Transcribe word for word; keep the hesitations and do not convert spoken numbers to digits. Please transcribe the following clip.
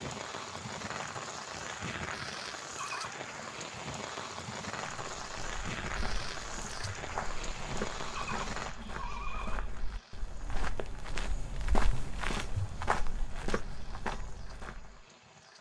(no speech)